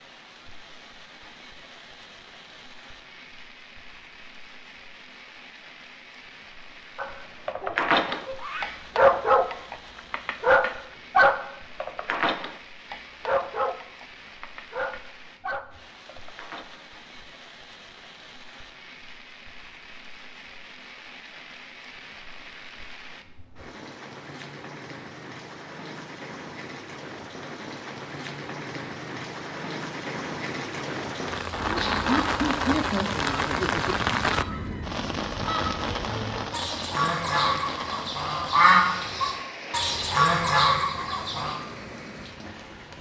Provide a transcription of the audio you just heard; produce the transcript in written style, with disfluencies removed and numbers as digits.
(no speech)